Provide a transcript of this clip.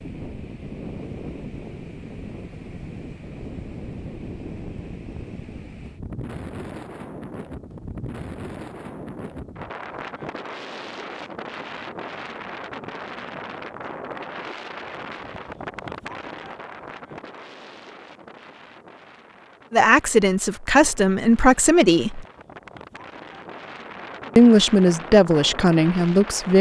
The accidents of custom and proximity. The Englishman is devilish cunning and looks very